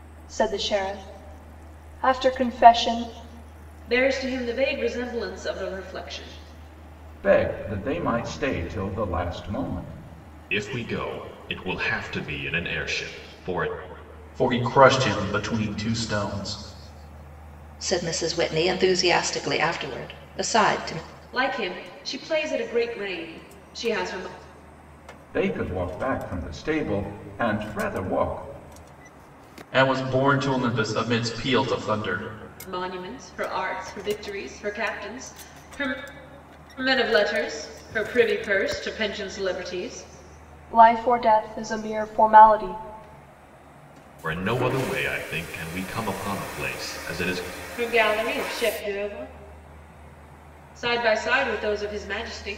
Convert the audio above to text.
said the sheriff. After confession, bears to him the vague resemblance of a reflection. Begged that they might stay till the last moment. If we go, it will have to be in an airship, for he crushed him between 2 stones, said Mrs. Whitney enthusiastically afterward, aside to... Like him, she plays at a great grade. She has her... They could walk back from the stable, and rather walk. And was born to Olympus amidst peals of thunder. Her monuments, her arts, her victories, her captains, her men of letters, her privy purse to pension celebrities. Life or death is a mere formality. For in no other way, I think, can we come upon a place as it is... Her gallery of chefs d'oeuvre, side by side with those of His Majesty.